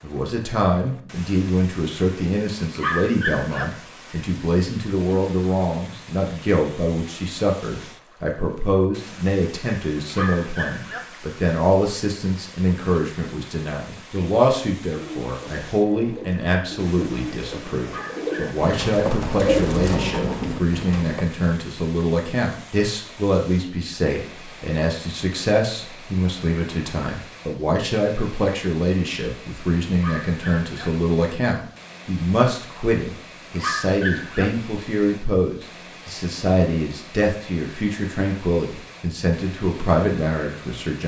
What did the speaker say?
There was a time, indeed, when to assert the innocence of Lady Belmont, and to blazon to the world the wrongs, not guilt, by which she suffered, I proposed, nay, attempted, a similar plan; but then all assistance and encouragement was denied. The lawsuit, therefore, I wholly and absolutely disapprove. But why should I perplex your ladyship with reasoning that can turn to so little account? This will at least be safe, and as to success, you must leave it to time. But why should I perplex your ladyship with reasoning that can turn to so little account? We must quit him. His sight is baneful to your repose. His society is death to your future tranquillity. Consented to a private marriage with Sir John